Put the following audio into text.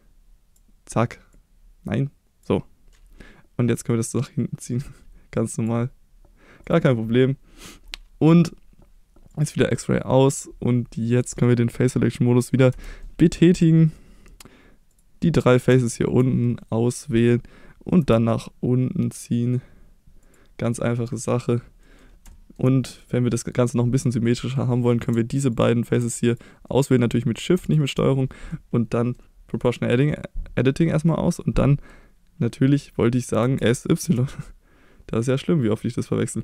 Zack. Nein. So. Und jetzt können wir das nach hinten ziehen. Ganz normal. Gar kein Problem. Und jetzt wieder X-Ray aus. Und jetzt können wir den Face Selection Modus wieder betätigen. Die 3 Faces hier unten auswählen und dann nach unten ziehen. Ganz einfache Sache. Und wenn wir das Ganze noch ein bisschen symmetrischer haben wollen, können wir diese beiden Faces hier auswählen. Natürlich mit Shift, nicht mit Steuerung. Und dann Proportional Editing erstmal aus. Und dann, natürlich wollte ich sagen, SY. Das ist ja schlimm, wie oft ich das verwechsel.